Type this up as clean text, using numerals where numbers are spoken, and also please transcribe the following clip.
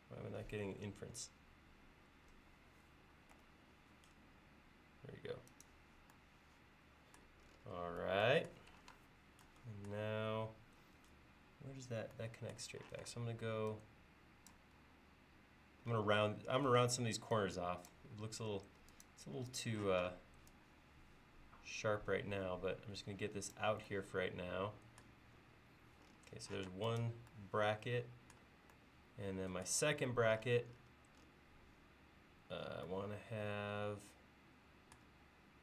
Why am I not getting inference? There you go. All right. And now, where does that connect straight back? So I'm gonna round some of these corners off. It looks it's a little too sharp right now, but I'm just gonna get this out here for right now. Okay, so there's one bracket, and then my second bracket, I want to have